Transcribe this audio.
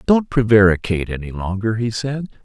"Don't prevaricate any longer," he said.